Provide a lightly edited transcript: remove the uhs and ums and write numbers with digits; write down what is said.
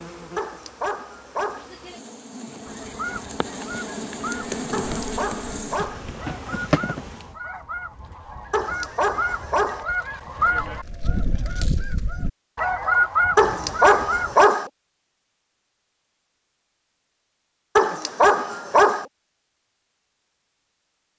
(no speech)